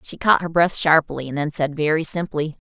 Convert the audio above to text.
She caught her breath sharply and then said very simply,